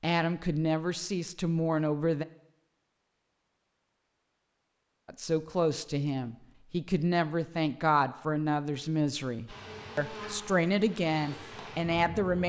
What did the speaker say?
Adam could never cease to mourn over them. So close to him, he could never thank God for another's misery. Strain it again and add the remaining